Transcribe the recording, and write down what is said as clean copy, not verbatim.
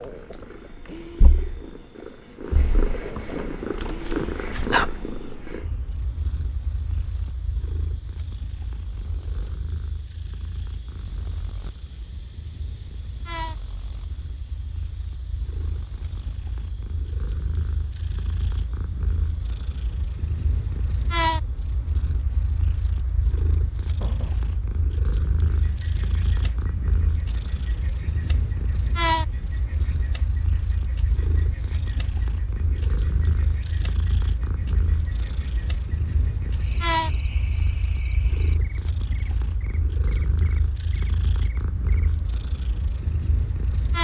(no speech)